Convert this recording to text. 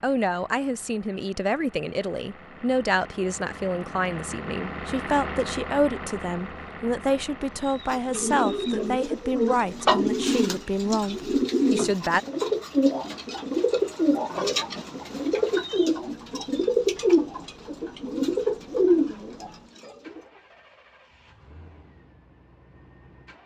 Oh no, I have seen him eat of everything in Italy. No doubt he does not feel inclined this evening. She felt that she owed it to them, and that they should be told by herself that they had been right and that she had been wrong. He stood back.